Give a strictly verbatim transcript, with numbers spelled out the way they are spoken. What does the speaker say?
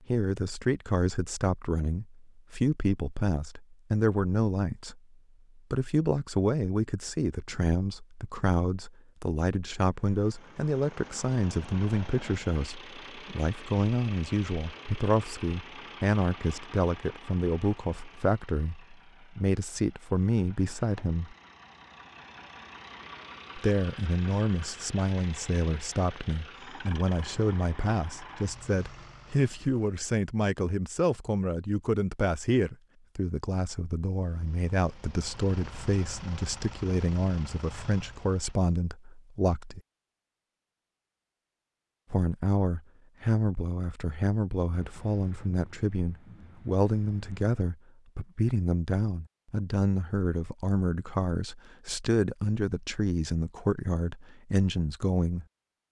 Here the streetcars had stopped running, few people passed, and there were no lights. But a few blocks away we could see the trams, the crowds, the lighted shop windows, and the electric signs of the moving picture shows. Life going on as usual. Petrovsky, anarchist delegate from the Obukhov factory, made a seat for me beside him. There, an enormous smiling sailor stopped me, and when I showed my pass, just said, "If you were Saint Michael himself, comrade, you couldn't pass here." Through the glass of the door, I made out the distorted face and gesticulating arms of a French correspondent, Lochte. For an hour, hammer blow after hammer blow had fallen from that tribune, welding them together, but beating them down. A dun herd of armored cars stood under the trees in the courtyard, engines going.